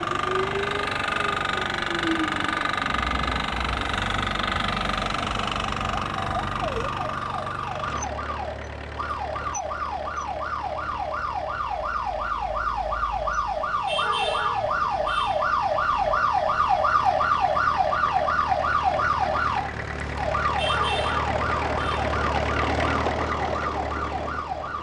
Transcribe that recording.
(no speech)